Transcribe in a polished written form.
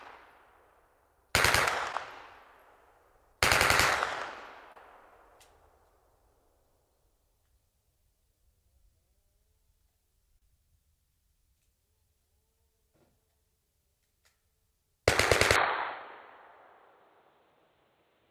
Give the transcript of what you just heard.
(no speech)